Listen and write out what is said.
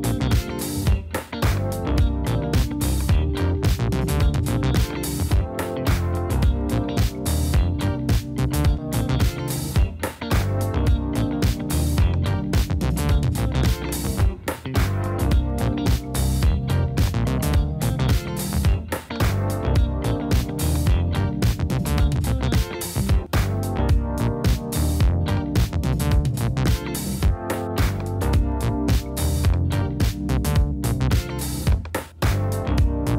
(no speech)